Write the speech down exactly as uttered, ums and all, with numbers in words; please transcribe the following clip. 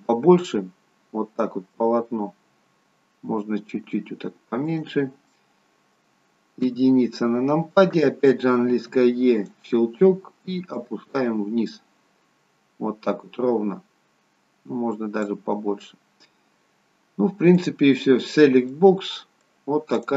побольше, вот так вот полотно, можно чуть-чуть вот так поменьше. Единица на нампаде, опять же английское Е, щелчок и опускаем вниз. Вот так вот ровно, можно даже побольше. Ну, в принципе, и все. Select Box, вот такая.